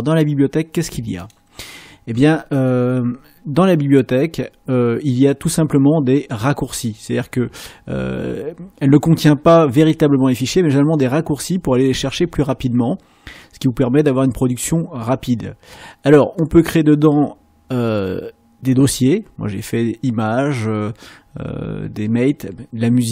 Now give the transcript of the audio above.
Dans la bibliothèque, qu'est-ce qu'il y a? Eh bien, dans la bibliothèque, il y a tout simplement des raccourcis. C'est-à-dire que elle ne contient pas véritablement les fichiers, mais généralement des raccourcis pour aller les chercher plus rapidement, ce qui vous permet d'avoir une production rapide. Alors, on peut créer dedans des dossiers. Moi, j'ai fait images, des mates, de la musique.